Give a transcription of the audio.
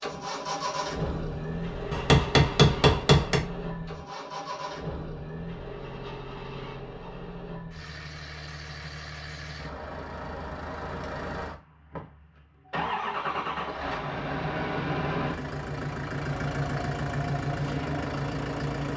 (no speech)